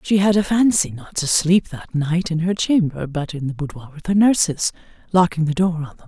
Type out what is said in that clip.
She had a fancy not to sleep that night in her chamber, but in the boudoir with her nurses, locking the door on them.